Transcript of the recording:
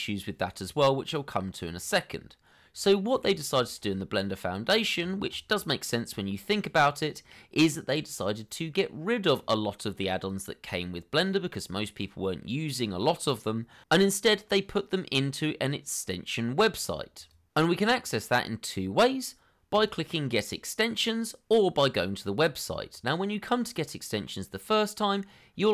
issues with that as well, which I'll come to in a second. So what they decided to do in the Blender Foundation, which does make sense when you think about it, is that they decided to get rid of a lot of the add-ons that came with Blender because most people weren't using a lot of them, and instead they put them into an extension website. And we can access that in two ways, by clicking Get Extensions or by going to the website. Now when you come to Get Extensions the first time, you'll